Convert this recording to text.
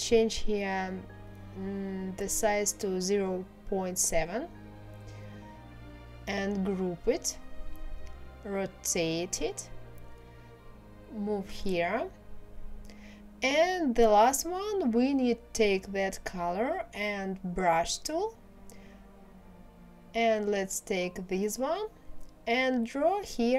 change here the size to 0.7 and group it, rotate it, move here, and the last one we need to take that color and brush tool, and let's take this one and draw here